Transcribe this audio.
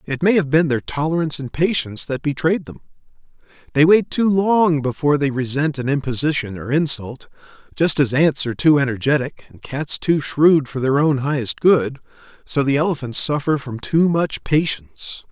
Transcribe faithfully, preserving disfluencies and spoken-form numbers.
It may have been their tolerance and patience that betrayed them. They wait too long before they resent an imposition or insult. Just as ants are too energetic and cats too shrewd for their own highest good, so the elephants suffer from too much patience.